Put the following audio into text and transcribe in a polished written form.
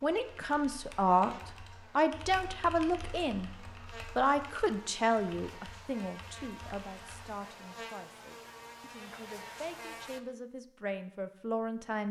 When it comes to art, I don't have a look in, but I could tell you a thing or two about starting prices into the vacant chambers of his brain for a Florentine